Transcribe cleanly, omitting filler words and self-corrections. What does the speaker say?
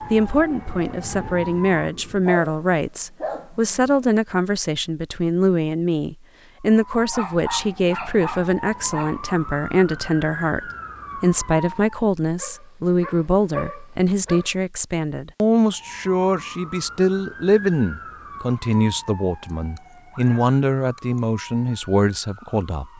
The important point of separating marriage from marital rights was settled in a conversation between Louis and me, in the course of which he gave proof of an excellent temper and a tender heart. In spite of my coldness, Louis grew bolder, and his nature expanded. "Almost sure she be still living," continues the waterman, in wonder at the emotion his words have called up.